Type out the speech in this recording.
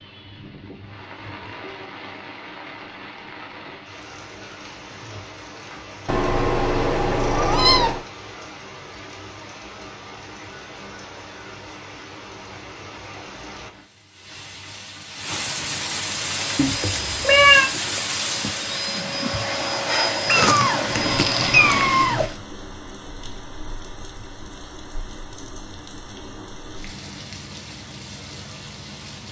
(no speech)